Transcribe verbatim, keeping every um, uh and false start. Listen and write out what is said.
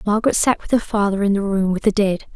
Margaret sat with her father in the room with the dead,